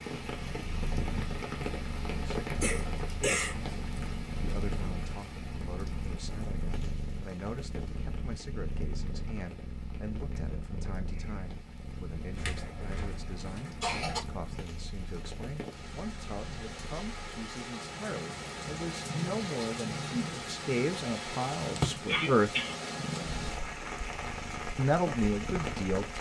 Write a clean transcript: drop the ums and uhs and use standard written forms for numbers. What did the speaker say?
The others went on talking and motored to the side again, and I noticed that he kept my cigarette case in his hand and looked at it from time to time, with an interest in either its design, as Coughlin seemed to explain. One tub had come to pieces entirely. It was no more than a heap of staves and a pile of split earth. Nettled me a good deal